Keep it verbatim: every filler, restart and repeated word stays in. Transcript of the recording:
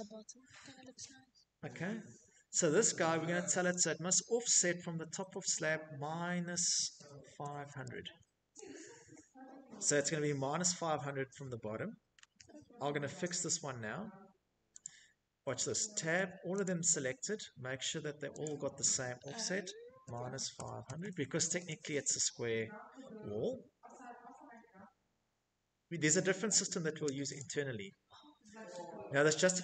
bottom. That looks nice. Okay. So this guy, we're going to tell it, so it must offset from the top of slab minus five hundred. So it's going to be minus five hundred from the bottom. I'm going to fix this one now. Watch this. Tab, all of them selected. Make sure that they all got the same offset. Minus five hundred, because technically it's a square wall. There's a different system that we'll use internally. Now, that's just